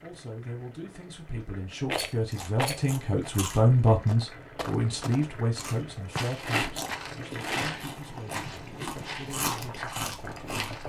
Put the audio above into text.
Also, they will do things for people in short-skirted velveteen coats with bone buttons, or in sleeved waistcoats and fur caps, which they train people's weddings, especially in the